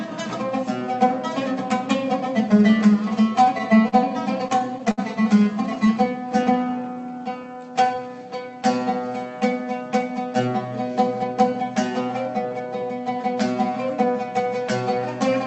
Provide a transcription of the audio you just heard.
(no speech)